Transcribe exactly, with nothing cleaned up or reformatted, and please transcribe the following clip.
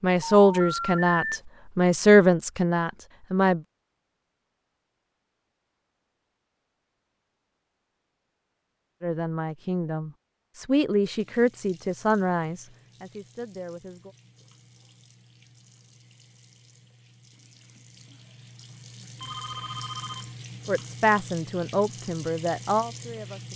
My soldiers cannot, my servants cannot, and my better than my kingdom. Sweetly she curtsied to Sunrise, as he stood there with his gold. For it's fastened to an oak timber that all three of us